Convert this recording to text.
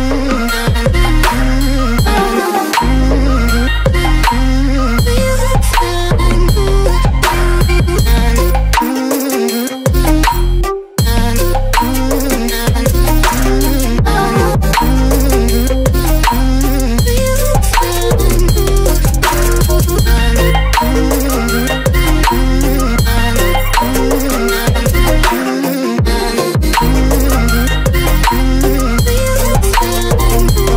(no speech)